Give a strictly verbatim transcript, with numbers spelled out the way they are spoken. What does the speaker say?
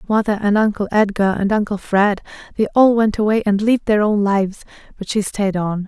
Mother and Uncle Edgar and Uncle Fred, they all went away and lived their own lives, but she stayed on.